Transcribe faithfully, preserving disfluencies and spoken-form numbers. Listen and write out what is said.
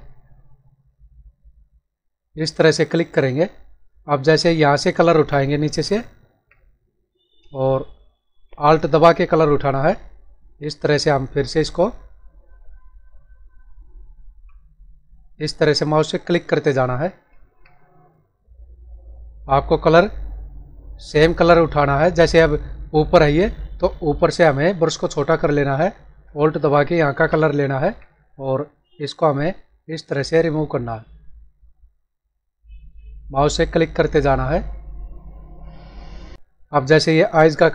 इस तरह से क्लिक करेंगे। अब जैसे यहाँ से कलर उठाएंगे नीचे से और आल्ट दबा के कलर उठाना है। इस तरह से हम फिर से इसको इस तरह से माउस से क्लिक करते जाना है। आपको कलर सेम कलर उठाना है। जैसे अब ऊपर है ये, तो ऊपर से हमें ब्रश को छोटा कर लेना है, ऑल्ट दबा के यहाँ का कलर लेना है और इसको हमें इस तरह से रिमूव करना है। माउस से क्लिक करते जाना है। अब जैसे ये आइज का